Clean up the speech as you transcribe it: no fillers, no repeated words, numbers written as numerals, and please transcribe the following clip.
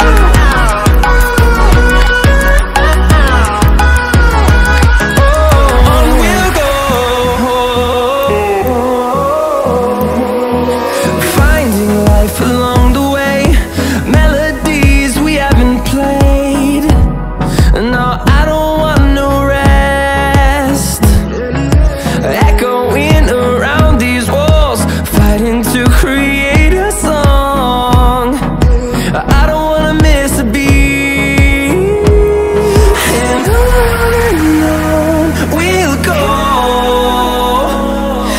(no speech)